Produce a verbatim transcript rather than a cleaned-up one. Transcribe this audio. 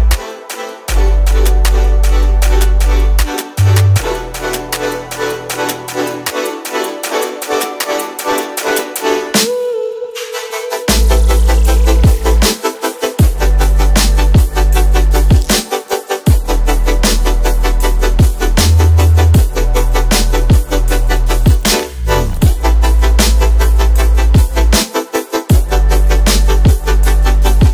(no speech)